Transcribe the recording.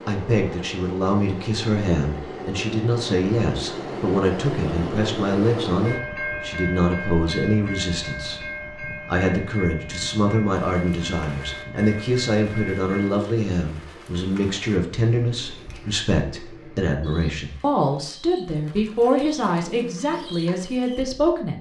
I begged that she would allow me to kiss her hand, and she did not say yes, but when I took it and pressed my lips on it, she did not oppose any resistance. I had the courage to smother my ardent desires, and the kiss I imprinted on her lovely hand was a mixture of tenderness, respect, and admiration. All stood there before his eyes exactly as he had bespoken it.